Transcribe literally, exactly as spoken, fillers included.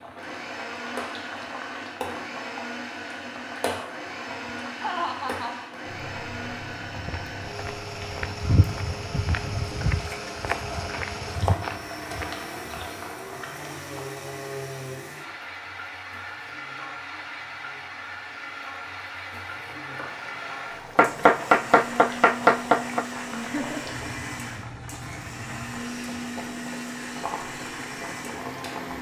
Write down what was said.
(no speech)